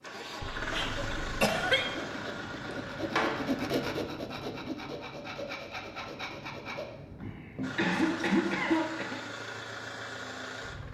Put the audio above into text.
(no speech)